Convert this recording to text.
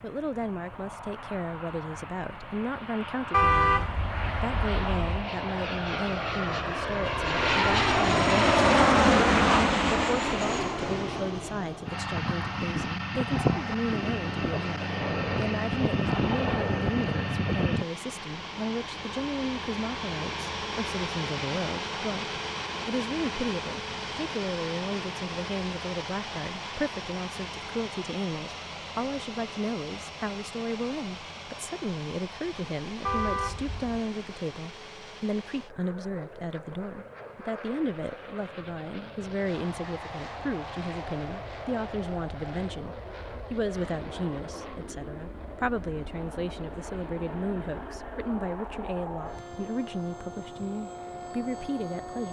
But little Denmark must take care of what it is about, and not run counter to it. That great whale, that might in the inner humor bestir itself, and latched on the way but forced the Baltic to overflow the sides of its gigantic basin. They considered the moon alone to be enough. They imagined it was the real heart of the universe or planetary system, on which the genuine cosmopolites, or citizens of the world, dwelt. It is really pitiable, particularly when one gets into the hands of a little blackguard, perfect in all sorts of cruelty to animals. All I should like to know is how the story will end. But suddenly it occurred to him that he might stoop down under the table, and then creep unobserved out of the door. But at the end of it, left behind, his very insignificant, proved, in his opinion, the author's want of invention. He was without genius, etc. Probably a translation of the celebrated Moon Hoax, written by Richard A. Locke, and originally published in May. Be repeated at pleasure.